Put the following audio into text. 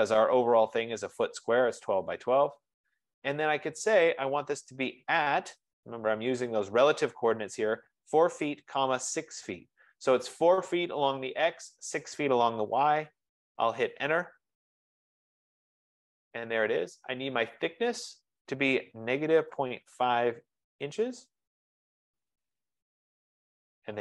because our overall thing is a foot square, it's 12 by 12. And then I could say, I want this to be at, remember I'm using those relative coordinates here, 4 feet, 6 feet. So it's 4 feet along the X, 6 feet along the Y. I'll hit enter. And there it is. I need my thickness to be -0.5 inches. And